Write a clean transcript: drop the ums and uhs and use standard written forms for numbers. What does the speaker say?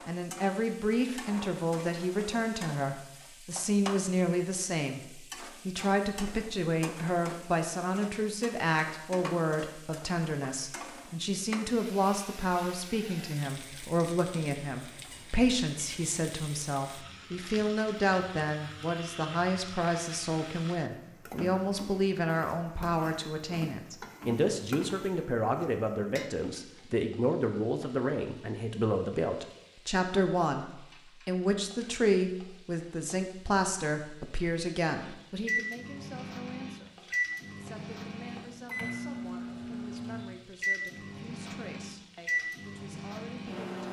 and in every brief interval that he returned to her, the scene was nearly the same. He tried to perpetuate her by some unobtrusive act or word of tenderness, and she seemed to have lost the power of speaking to him or of looking at him. Patience, he said to himself. We feel no doubt, then, what is the highest prize the soul can win. We almost believe in our own power to attain it. In thus usurping the prerogative of their victims, they ignore the rules of the ring and hit below the belt. Chapter 1, in which the tree with the zinc plaster appears again. But he could make himself no answer, except that the man resembled someone whom his memory preserved a confused trace, which was already